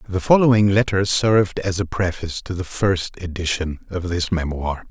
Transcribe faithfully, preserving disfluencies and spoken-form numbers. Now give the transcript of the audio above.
The following letters served as a preface to the first edition of this memoir.